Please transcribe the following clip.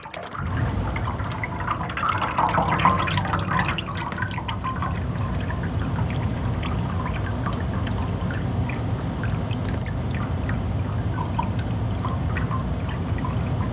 (no speech)